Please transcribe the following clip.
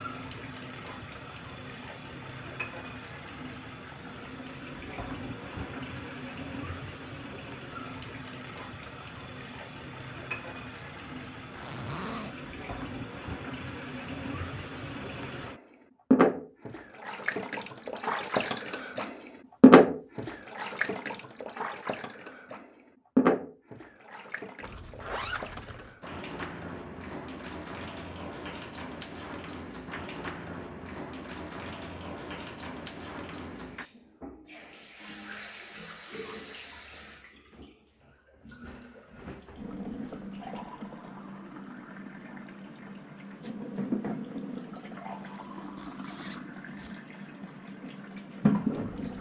(no speech)